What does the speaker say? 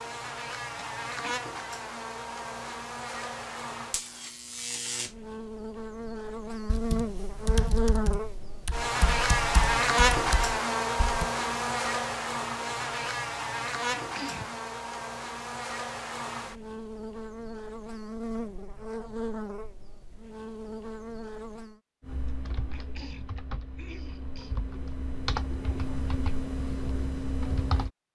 (no speech)